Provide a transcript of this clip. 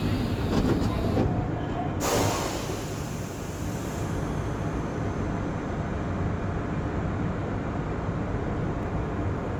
(no speech)